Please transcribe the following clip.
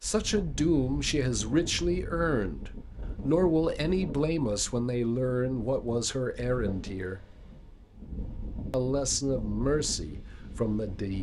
Such a doom she has richly earned, nor will any blame us when they learn what was her errand here. A lesson of mercy from the